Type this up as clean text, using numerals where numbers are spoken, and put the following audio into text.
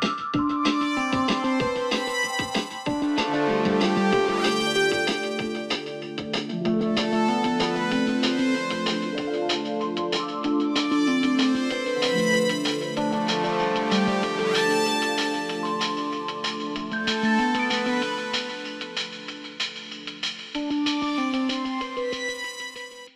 (no speech)